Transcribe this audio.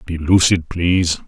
Be lucid, please.